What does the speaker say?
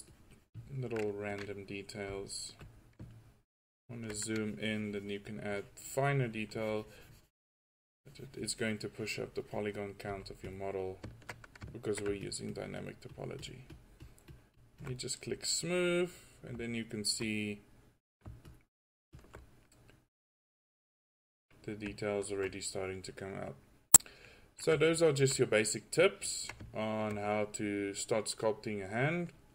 little random details. When I zoom in, then you can add finer detail. It's going to push up the polygon count of your model because we're using dynamic topology. You just click smooth, and then you can see the details already starting to come out. So those are just your basic tips on how to start sculpting a hand.